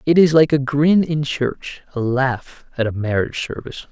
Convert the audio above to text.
It is like a grin in church, a laugh at a marriage service.